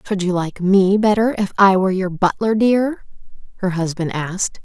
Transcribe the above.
"Could you like me better if I were your butler, dear?" her husband asked.